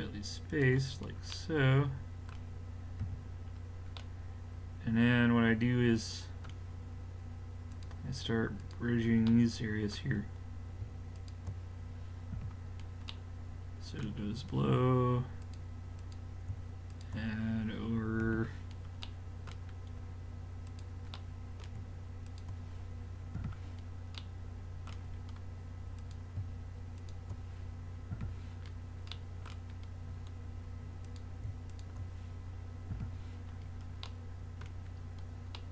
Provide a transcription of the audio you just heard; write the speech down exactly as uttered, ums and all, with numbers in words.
slightly spaced like so. And then what I do is I start bridging these areas here. So it goes below and over.